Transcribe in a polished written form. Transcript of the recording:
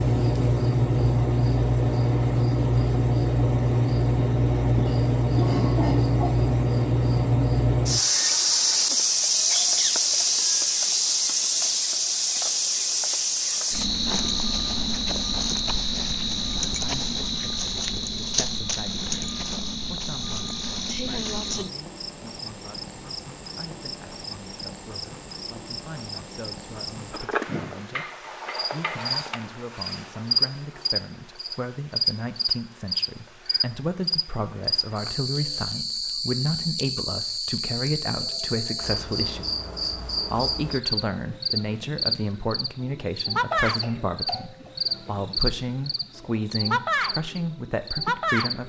Science book exhibition with steps inside the cave. For some months, taking lots of not one but I have been at one with the rover, but confining ourselves to our own particular object, we cannot enter upon some grand experiment worthy of the 19th century, and whether the progress of artillery science would not enable us to carry it out to a successful issue. All eager to learn the nature of the important communication of President Barbicane, while pushing, squeezing, crushing with that perfect freedom of